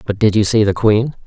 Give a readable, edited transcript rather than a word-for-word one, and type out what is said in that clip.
But did you see the Queen?